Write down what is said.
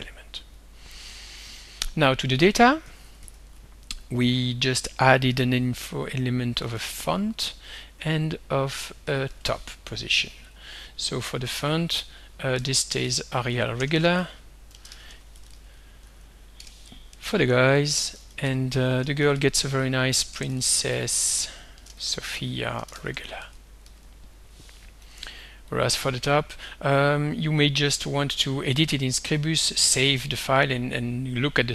element. Now to the data, we just added an info element of a font and of a top position. So for the font, this stays Arial regular for the guys, and the girl gets a very nice Princess Sophia regular. Whereas for the top, you may just want to edit it in Scribus, save the file, and look at the